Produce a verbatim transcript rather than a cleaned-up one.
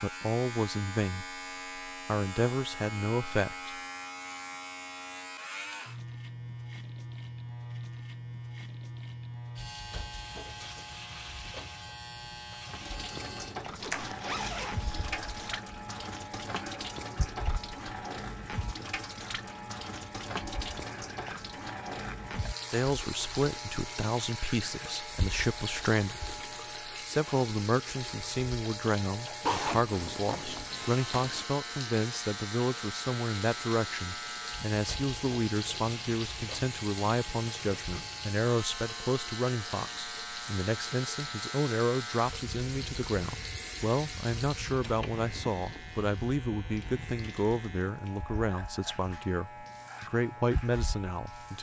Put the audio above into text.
but all was in vain. Our endeavors had no effect. Sails were split into a thousand pieces, and the ship was stranded. Several of the merchants and seamen were drowned, and the cargo was lost. Running Fox felt convinced that the village was somewhere in that direction, and as he was the leader, Spotted Deer was content to rely upon his judgment. An arrow sped close to Running Fox. In the next instant, his own arrow dropped his enemy to the ground. "Well, I am not sure about what I saw, but I believe it would be a good thing to go over there and look around," said Spotted Deer. "The great white medicine owl," continued